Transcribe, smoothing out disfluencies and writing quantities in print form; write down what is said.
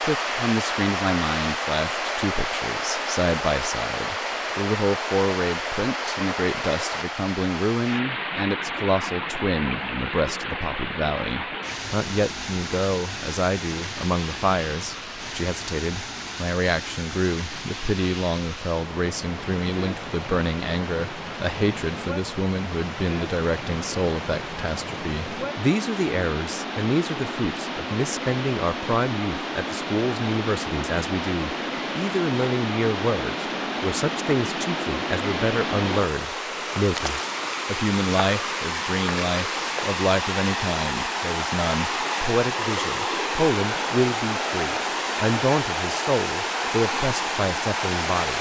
Click on the screen of my mind flashed 2 pictures, side by side. The little 4-rayed print in the great dust of the crumbling ruin, and its colossal twin in the breast of the poppied valley. Not yet can you go, as I do, among the fires. She hesitated. My reaction grew. The pity long withheld racing through me linked with a burning anger, a hatred for this woman who had been the directing soul of that catastrophe. These are the errors, and these are the fruits of misspending our prime youth at the schools and universities as we do, either in learning mere words, or such things chiefly as were better unlearned. Milton. Of human life, of green life, of life of any kind, there was none. Poetic vision. Poland will be free. Undaunted his soul, though oppressed by a suffering body.